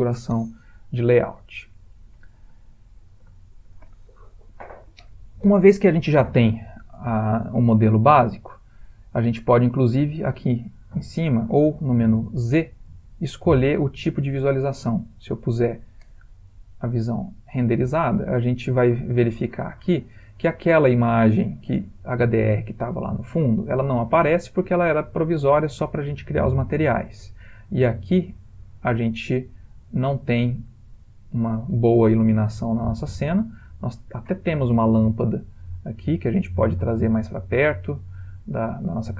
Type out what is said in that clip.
configuração de layout. Uma vez que a gente já tem um modelo básico, a gente pode inclusive aqui em cima ou no menu Z escolher o tipo de visualização. Se eu puser a visão renderizada, a gente vai verificar aqui que aquela imagem HDR que estava lá no fundo, ela não aparece porque ela era provisória só para a gente criar os materiais. E aqui a gente não tem uma boa iluminação na nossa cena. Nós até temos uma lâmpada aqui que a gente pode trazer mais para perto da nossa